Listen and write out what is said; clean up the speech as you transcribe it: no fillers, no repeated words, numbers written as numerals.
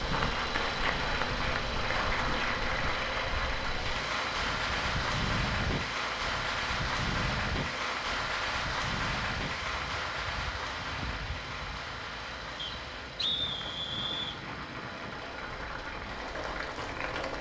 (no speech)